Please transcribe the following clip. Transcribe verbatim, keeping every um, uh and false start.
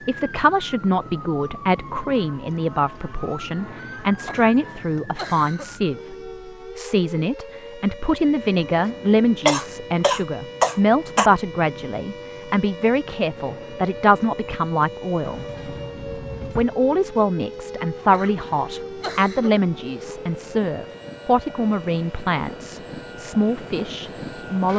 If the colour should not be good, add cream in the above proportion and strain it through a fine sieve. Season it and put in the vinegar, lemon juice and sugar. Melt the butter gradually and be very careful that it does not become like oil. When all is well mixed and thoroughly hot, add the lemon juice and serve. Aquatic or marine plants, small fish, molluscs,